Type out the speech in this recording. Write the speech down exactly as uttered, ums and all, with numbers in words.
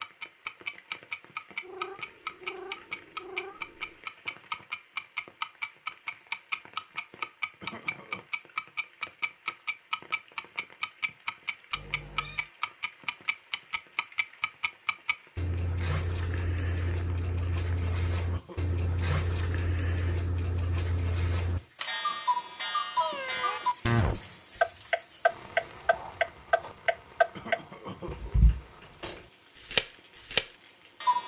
(no speech)